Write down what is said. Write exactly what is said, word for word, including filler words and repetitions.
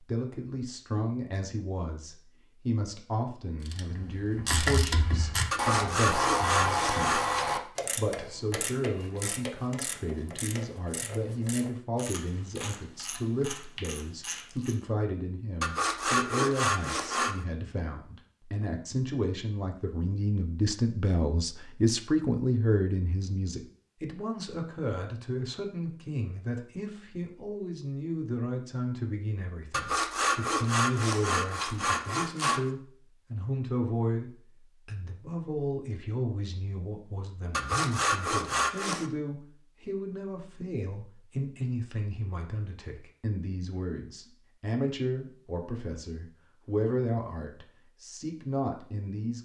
Delicately strung as he was, he must often have endured tortures from the best of but so thoroughly was he consecrated to his art that he never faltered in his efforts to lift those who confided in him to the aerial heights he had found. An accentuation like the ringing of distant bells is frequently heard in his music. It once occurred to a certain king that if he always knew the right time to begin everything, if he knew who were the right people to listen to and whom to avoid, and above all, if he always knew what was the most important thing to do, he would never fail in anything he might undertake. In these words, amateur or professor, whoever thou art, seek not in these